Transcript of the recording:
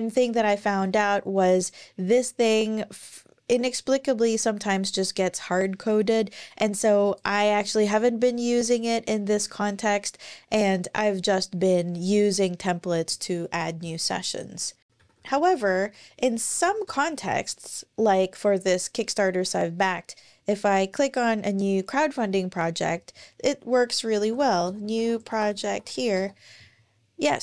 thing that I found out was this thing inexplicably sometimes just gets hard-coded, and so I actually haven't been using it in this context, and I've just been using templates to add new sessions. However, in some contexts, like for this Kickstarter I've backed, if I click on a new crowdfunding project, it works really well. New project here. Yes,